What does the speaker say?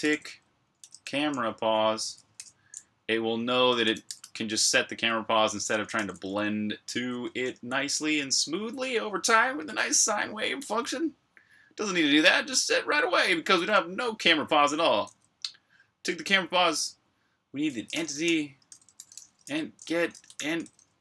tick camera pause, it will know that it can just set the camera pause instead of trying to blend to it nicely and smoothly over time with a nice sine wave function. Doesn't need to do that, just set right away because we don't have no camera pause at all. Tick the camera pause, we need the entity and get and